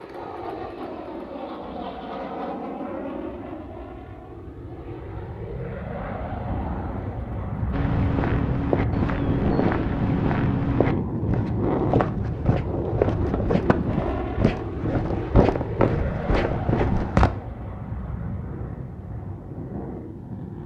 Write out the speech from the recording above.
(no speech)